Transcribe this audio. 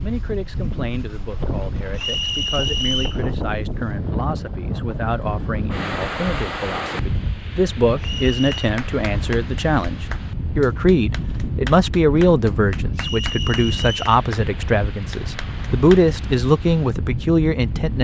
Many critics complained of the book called Heretics because it merely criticized current philosophies without offering any alternative philosophy. This book is an attempt to answer the challenge. If you're a creed, it must be a real divergence which could produce such opposite extravagances. The Buddhist is looking with a peculiar intentness